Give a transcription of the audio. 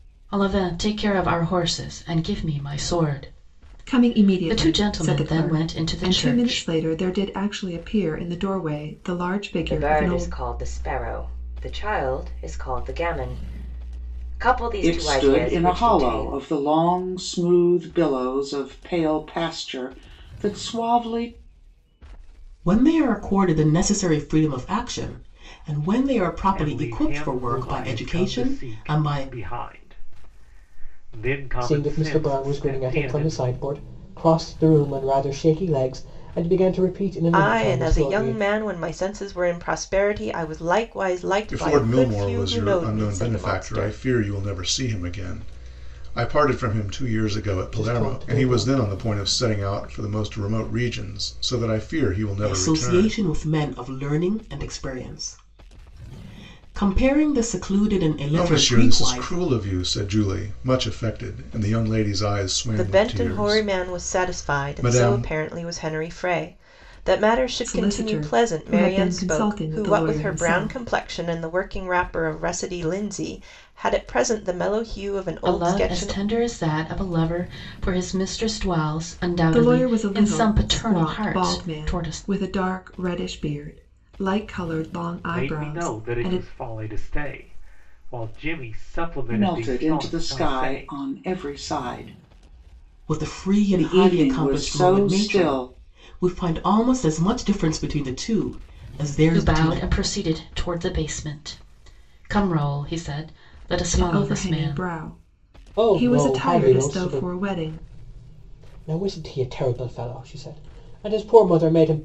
Olivain, take care of our horses, and give me my sword." "Coming immediately," The two gentlemen then went into the church. And 2 minutes later there did actually appear in the doorway the large figure of an old... The bird is called the sparrow. The child is called the gammon. Couple these two ideas. It stood in a hollow of the long, smooth billows of pale pasture that suavely... When they are accorded the necessary freedom of action, and when they are properly equipped for work by education and by... Seeing that Mr. Brown was grinning at him from the sideboard, crossed the room on rather shaky legs, and began to repeat in an undertone. And as a young man, when my senses were in prosperity, I was likewise liked by a good few who knowed me. If Lord Millmore was your unknown benefactor, I fear you will never see him again. I parted from him 2 years ago at Palermo, and he was then on the point of setting out for the most remote regions, so that I fear he will never return. Association with men of learning and experience. Comparing the secluded and illiterate Monsieur, this is cruel of you, said Julie, much affected, and the young lady's eyes swam with tears. The bent and hoary man was satisfied, and so apparently was Henry Frey. That matters should continue pleasant, Marianne spoke, who, what with her brown complexion and the working wrapper of russety linsey, had at present the mellow hue of an old sketch. As tender as that of a lover for his mistress dwells, undoubtedly, the lawyer was in some paternal heart bald man, toward us, with a dark reddish beard, light-colored long eyebrows, made me know that it was folly to stay, while Jimmy supplemented melted into the sky on every side. With the free and highly accomplished so nature, we find almost as much difference between the two as there is between... He bowed and proceeded toward the basement. "Come, Raoul," he said, "let us follow this man." Brow. Oh, he was attired as though for a wedding. "Now isn't he a terrible fellow?" she said. "And his poor mother made him